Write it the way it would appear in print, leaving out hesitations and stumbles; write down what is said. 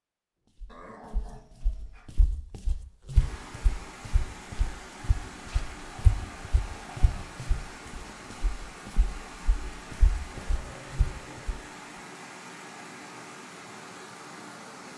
(no speech)